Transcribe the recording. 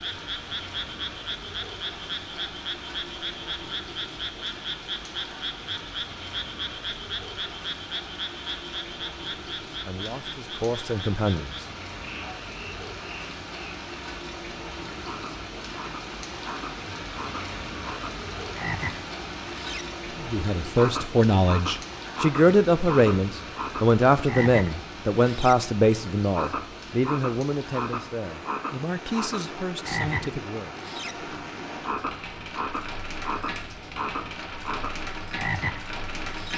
and lost his horse and companions. He had a thirst for knowledge. She girded up her raiment and went after the men that went past the base of the knoll, leaving her woman attendants there. The Marquise's first scientific work.